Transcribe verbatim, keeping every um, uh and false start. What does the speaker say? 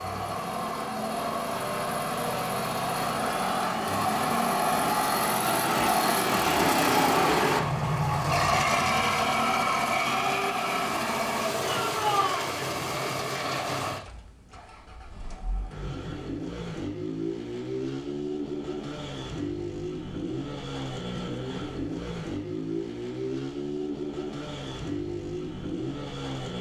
(no speech)